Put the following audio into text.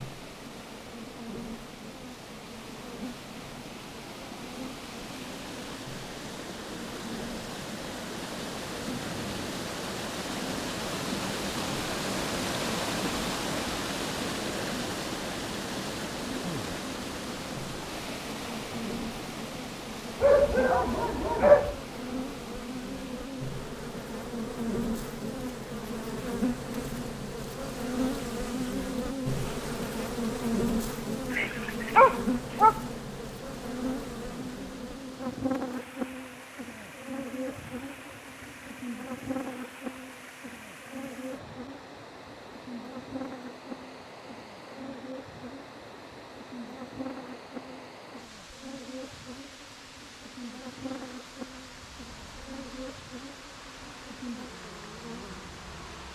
(no speech)